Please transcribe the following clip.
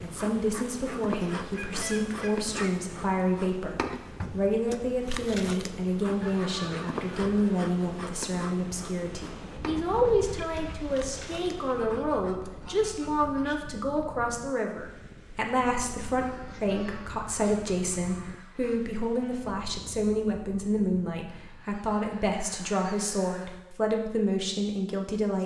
At some distance before him, he perceived 4 streams of fiery vapor, regularly appearing and again vanishing after dimly lighting up the surrounding obscurity. He's always tied to a stake on the road, just long enough to go across the river. At last, the front rank caught sight of Jason, who, beholding the flash of so many weapons in the moonlight, had thought it best to draw his sword, flooded with emotion and guilty delight